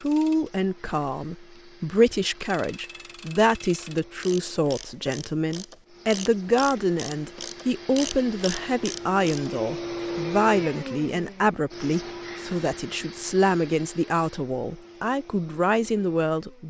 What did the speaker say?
Cool and calm, British courage, that is the true sort, gentlemen. At the garden end he opened the heavy iron door, violently and abruptly, so that it should slam against the outer wall. I could rise in the world